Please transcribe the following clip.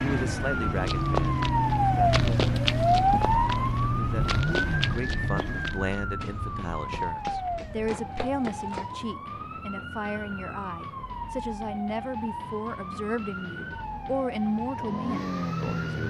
He was a slightly ragged man. That great fun, bland and infantile assurance. There is a paleness in your cheek and a fire in your eye, such as I never before observed in you, or in mortal man.